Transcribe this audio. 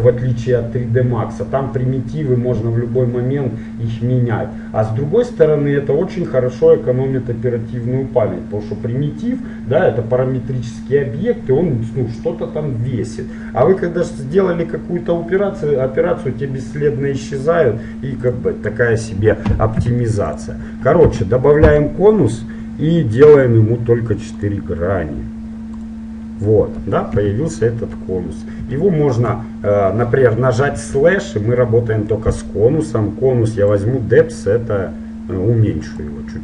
в отличие от 3D Max. Там примитивы, можно в любой момент их менять. А с другой стороны, это очень хорошо экономит оперативную память, потому что примитив, да, это параметрический объект, и он что-то там весит. А вы когда сделали какую-то операцию, те бесследно исчезают, и как бы такая себе оптимизация. Короче, добавляем конус и делаем ему только 4 грани. Вот, да, появился этот конус. Его можно, например, нажать слэш, и мы работаем только с конусом. Конус я возьму депс, это уменьшу его чуть.